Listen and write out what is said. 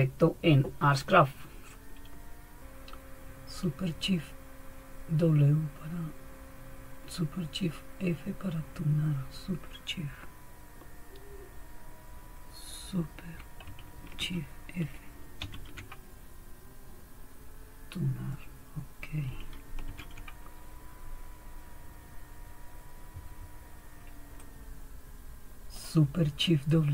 proyecto en Artscraft. Super Shift W para Super Shift F para tunar, Super Shift F, tunar, ok. Super Shift W.